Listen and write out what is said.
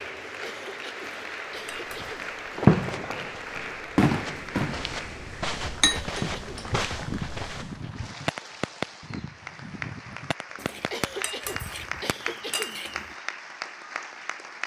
(no speech)